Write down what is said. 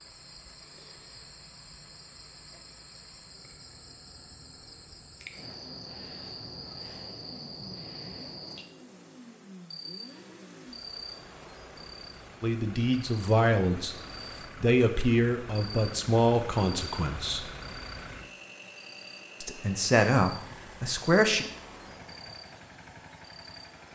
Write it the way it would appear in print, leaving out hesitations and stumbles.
The deeds of violence, they appear of but small consequence. And set up a square